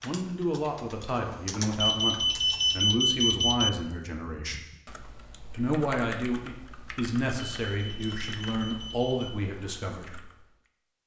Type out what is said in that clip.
One can do a lot with a title, even without money, and Lucy was wise in her generation. To know why I do, it is necessary that you should learn all that we have discovered.